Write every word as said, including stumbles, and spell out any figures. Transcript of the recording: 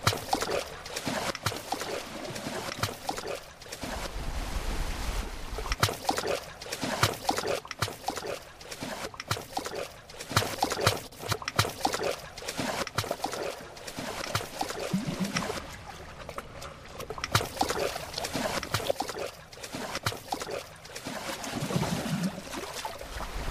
(no speech)